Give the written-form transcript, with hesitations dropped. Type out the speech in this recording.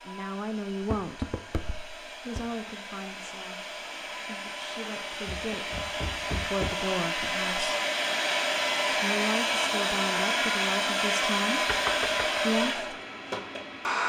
Now I know you won't. It was all I could find to say. She went through the gate, toward the door of the house. My life is still bound up with the life of this town? He asked.